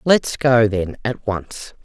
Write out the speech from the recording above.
Let's go then at once.